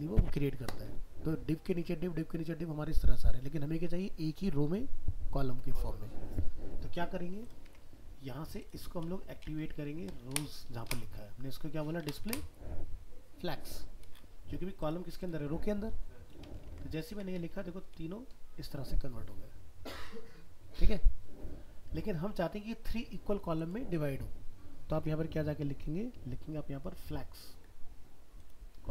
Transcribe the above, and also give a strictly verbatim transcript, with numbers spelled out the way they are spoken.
वो क्रिएट करता है। तो डिव के नीचे डिव, डिव के नीचे डिव हमारे इस तरह से आ रहे हैं, लेकिन हमें क्या चाहिए एक ही रो में कॉलम के फॉर्म में। तो क्या करेंगे, यहाँ से इसको हम लोग एक्टिवेट करेंगे रोज जहाँ पर लिखा है, हमने इसको क्या बोला डिस्प्ले फ्लैग्स, क्योंकि भी कॉलम किसके अंदर है, रो के अंदर। तो जैसे मैंने ये लिखा देखो तीनों इस तरह से कन्वर्ट हो गए, ठीक है। लेकिन हम चाहते हैं कि थ्री इक्वल कॉलम में डिवाइड हो, तो आप यहाँ पर क्या जाके लिखेंगे, लिखेंगे आप यहाँ पर फ्लैग्स